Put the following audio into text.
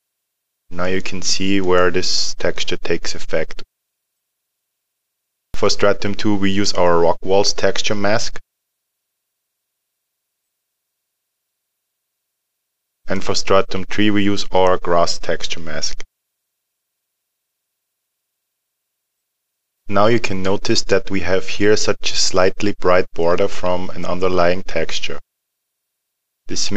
Now you can see where this texture takes effect. For Stratum 2 we use our rock walls texture mask. And for Stratum 3 we use our grass texture mask. Now you can notice that we have here such a slightly bright border from an underlying texture. This